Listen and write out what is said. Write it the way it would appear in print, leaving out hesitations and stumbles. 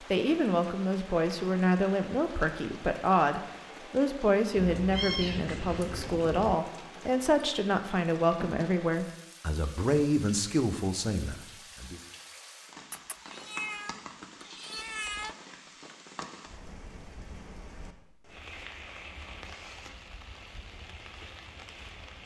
They even welcomed those boys who were neither limp nor perky, but odd, those boys who had never been in a public school at all, and such did not find a welcome everywhere. As a brave and skillful sailor.